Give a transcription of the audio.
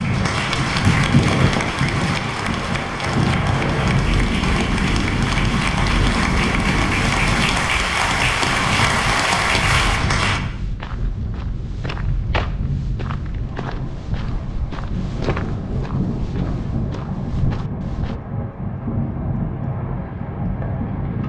(no speech)